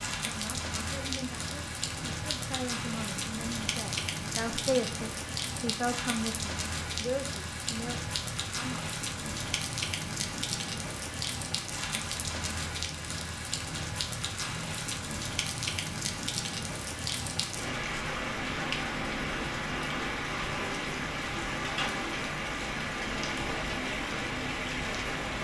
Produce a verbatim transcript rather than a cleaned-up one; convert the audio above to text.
Downstairs, without coming. Good. Yeah.